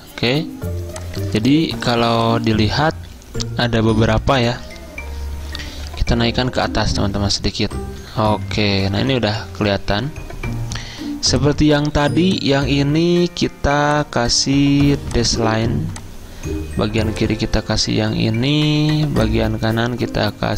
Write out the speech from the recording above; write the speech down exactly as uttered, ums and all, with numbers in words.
Oke, jadi kalau dilihat ada beberapa ya. Kita naikkan ke atas teman-teman sedikit. Oke, nah ini udah kelihatan. Seperti yang tadi, yang ini kita kasih dash line. Bagian kiri kita kasih yang ini, bagian kanan kita kasih